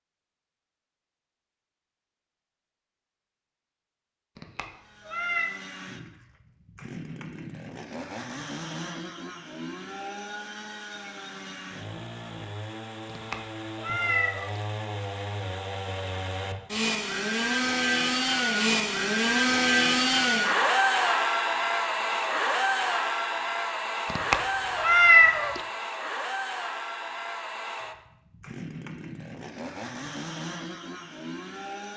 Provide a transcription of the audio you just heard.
(no speech)